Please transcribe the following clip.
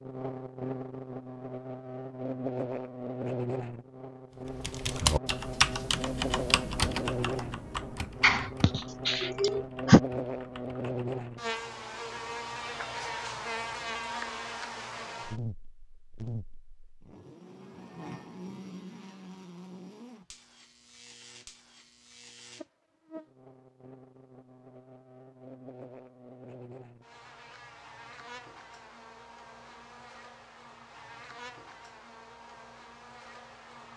(no speech)